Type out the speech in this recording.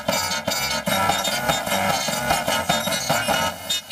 (no speech)